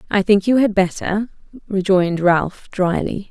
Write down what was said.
"I think you had better," rejoined Ralph dryly.